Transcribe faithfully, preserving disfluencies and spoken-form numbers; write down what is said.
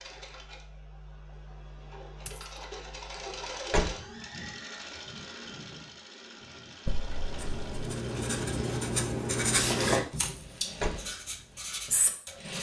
(no speech)